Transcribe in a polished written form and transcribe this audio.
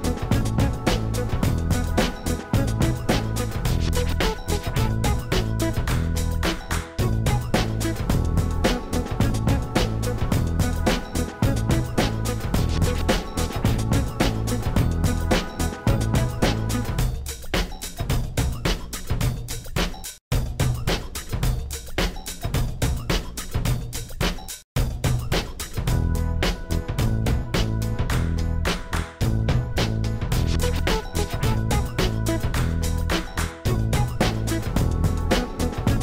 (no speech)